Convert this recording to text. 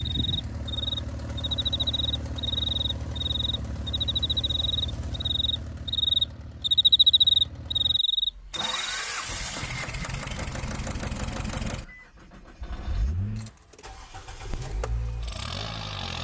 (no speech)